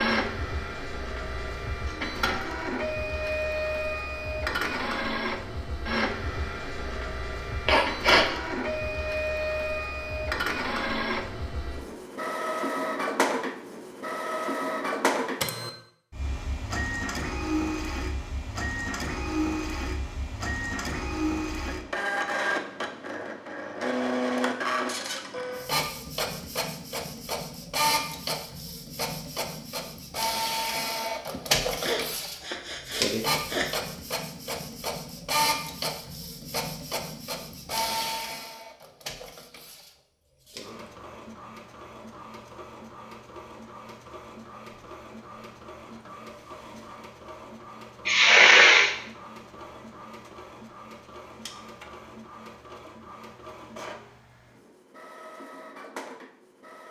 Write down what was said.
(no speech)